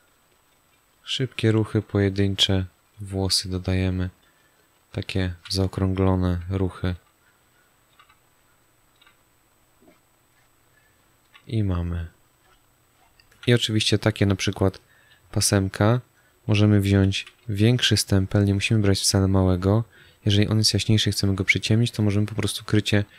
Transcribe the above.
Szybkie ruchy pojedyncze, włosy dodajemy. Takie zaokrąglone ruchy. I mamy. I oczywiście takie na przykład pasemka. Możemy wziąć większy stempel, nie musimy brać wcale małego. Jeżeli on jest jaśniejszy, chcemy go przyciemnić, to możemy po prostu krycie